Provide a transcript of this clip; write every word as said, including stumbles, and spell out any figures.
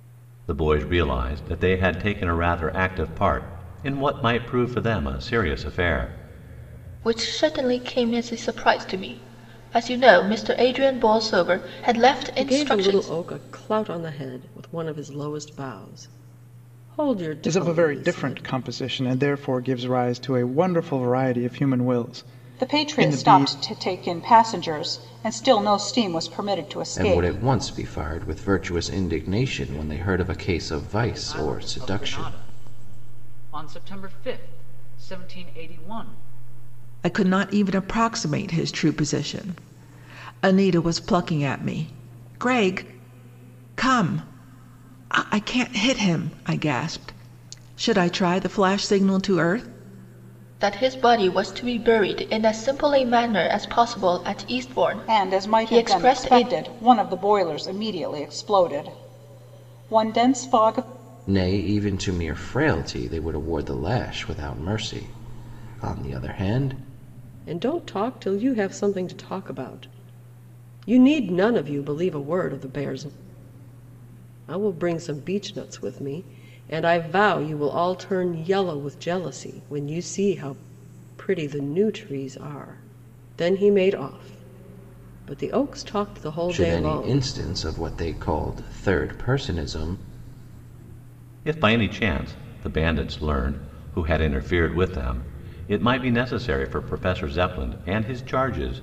The boys realized that they had taken a rather active part in what might prove for them a serious affair. "Which certainly came as a surprise to me. As you know, Mister Adrian Borlsover had left he instructions..." He gave the little oak a clout on the head with one of his lowest bows. "Hold your tongue," is of a very different said. composition, and therefore gives rise to a wonderful variety of human wills. The Patriot the stopped to take in passengers, and still no steam was permitted to escape. And would at once be fired with virtuous indignation when they heard of a case of vice or seduction. On September fifth, seventeen eighty-one. I could not even approximate his true position. Anita was plucking at me. "Greg, come." I, I can't hit him, I gasped. Should I try the flash signal to Earth? That his body was to be buried in as simple a manner as possible at Eastbourne. And as might have been expected, one of the boilers immediately exploded. One dense fog of... Nay, even to mere frailty they would award the lash without mercy. On the other hand... And don't talk till you have something to talk about. You need none of you believe a word of the bear's... I will bring some beech nuts with me, and I vow you will all turn yellow with jealousy when you see how pretty the new trees are. Then he made off. But the oaks talked the whole Should day long. Should any instance of what they called third-personism... If by any chance the bandits learned who had interfered with them, it might be necessary for Professor Zepplin and his charges